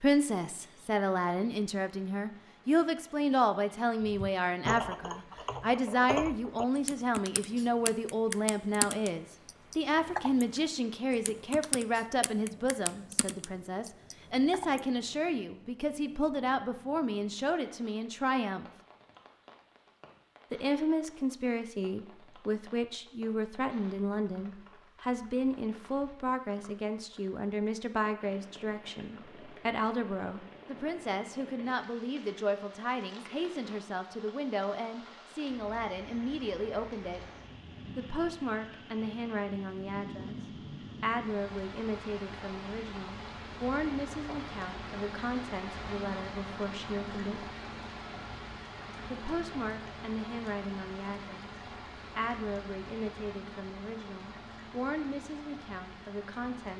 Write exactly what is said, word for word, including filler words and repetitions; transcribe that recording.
"Princess," said Aladdin, interrupting her, "you have explained all by telling me we are in Africa. I desire you only to tell me if you know where the old lamp now is." "The African magician carries it carefully wrapped up in his bosom," said the princess, "and this I can assure you, because he pulled it out before me and showed it to me in triumph." The infamous conspiracy with which you were threatened in London has been in full progress against you under Mister Bygrave's direction at Alderborough. The princess, who could not believe the joyful tidings, hastened herself to the window and, seeing Aladdin, immediately opened it. The postmark and the handwriting on the address, admirably imitated from the original, warned Missus Lecount of the contents of the letter before she opened it. The postmark and the handwriting on the address, admirably imitated from the original, warned Missus Lecount of the contents